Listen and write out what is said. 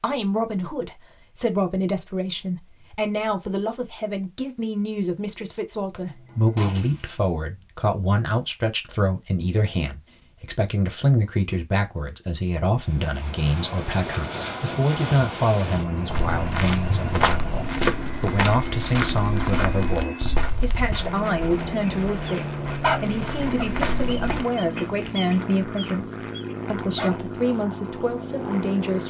"I am Robin Hood," said Robin in desperation. "And now, for the love of heaven, give me news of Mistress Fitzwalter." Mowgli leaped forward, caught one outstretched throat in either hand, expecting to fling the creatures backwards as he had often done in games or pack hunts. The four did not follow him on these wild wings of the jungle, but went off to sing songs with other wolves. His patched eye was turned towards it, and he seemed to be blissfully unaware of the great man's near presence. Accomplished after 3 months of toilsome and dangerous